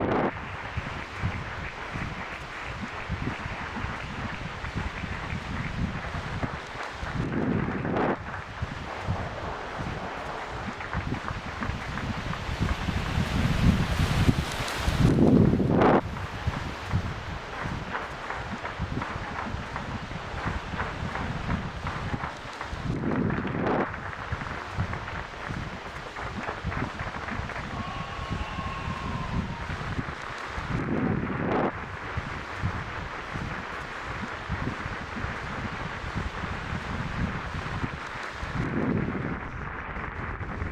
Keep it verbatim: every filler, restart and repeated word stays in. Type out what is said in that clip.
(no speech)